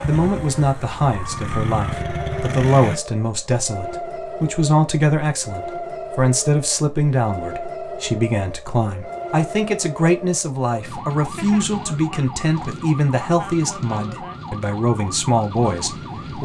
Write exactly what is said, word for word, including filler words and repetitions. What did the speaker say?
The moment was not the highest of her life, but the lowest and most desolate, which was altogether excellent, for instead of slipping downward, she began to climb. I think it's a greatness of life, a refusal to be content with even the healthiest mud, by roving small boys,